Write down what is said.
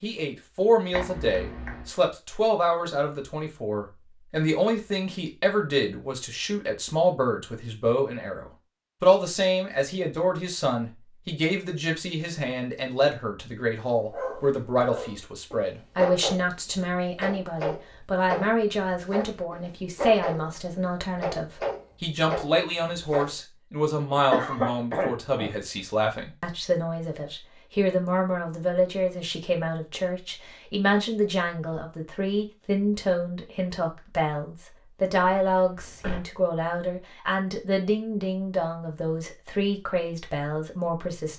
He ate 4 meals a day, slept 12 hours out of the 24, and the only thing he ever did was to shoot at small birds with his bow and arrow. But all the same, as he adored his son, he gave the gypsy his hand and led her to the great hall, where the bridal feast was spread. I wish not to marry anybody, but I'll marry Giles Winterbourne if you say I must as an alternative. He jumped lightly on his horse and was a mile from home before Tubby had ceased laughing. Catch the noise of it. Hear the murmur of the villagers as she came out of church. Imagine the jangle of the 3 thin-toned Hintock bells. The dialogues seemed to grow louder, and the ding-ding-dong of those 3 crazed bells more persistent.